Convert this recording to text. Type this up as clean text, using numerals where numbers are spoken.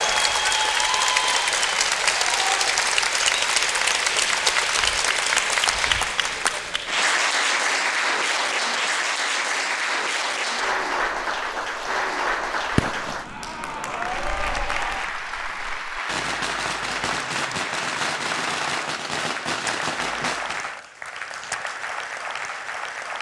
(no speech)